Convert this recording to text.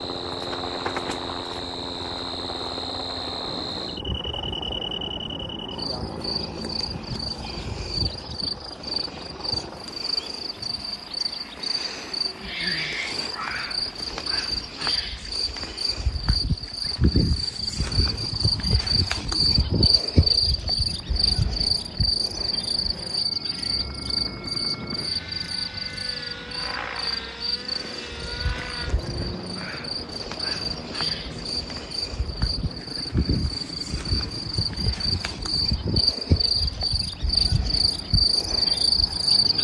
(no speech)